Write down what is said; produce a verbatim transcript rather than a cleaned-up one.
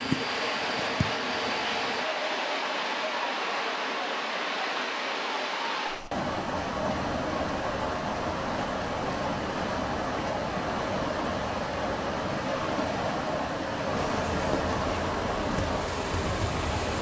(no speech)